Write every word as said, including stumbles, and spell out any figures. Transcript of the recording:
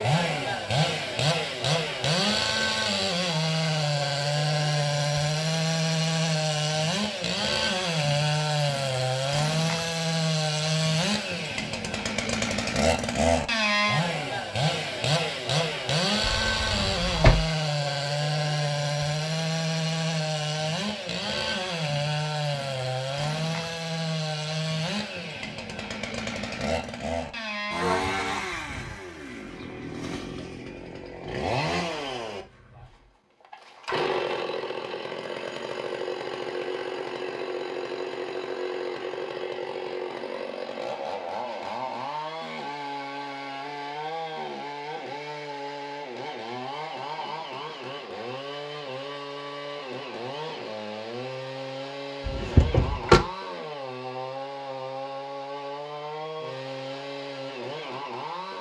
(no speech)